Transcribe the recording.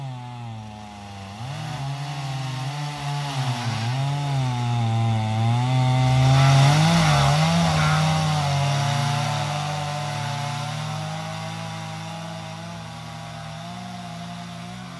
(no speech)